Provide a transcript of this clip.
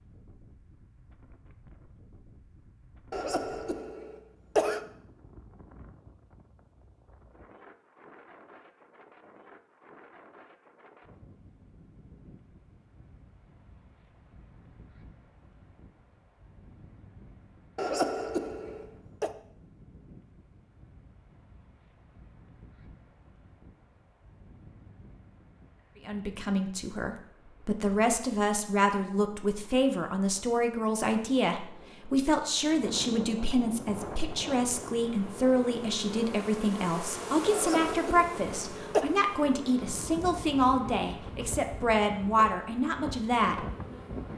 Unbecoming to her. But the rest of us rather looked with favor on the Story Girl's idea. We felt sure that she would do penance as picturesquely and thoroughly as she did everything else. I'll get some after breakfast. I'm not going to eat a single thing all day, except bread and water, and not much of that.